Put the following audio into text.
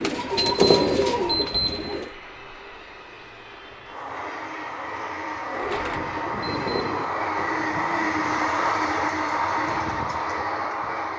(no speech)